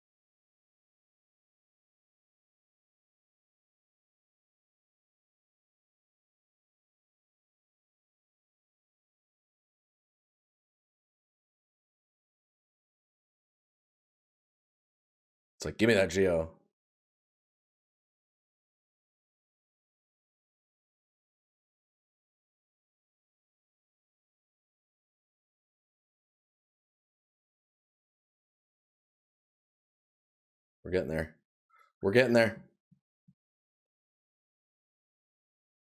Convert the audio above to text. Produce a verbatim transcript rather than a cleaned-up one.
It's like, give me that Geo. We're getting there. We're getting there.